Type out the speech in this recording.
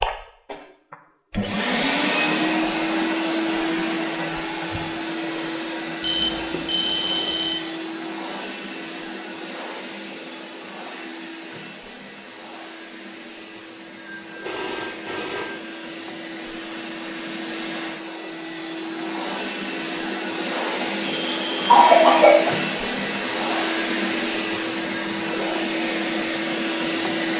(no speech)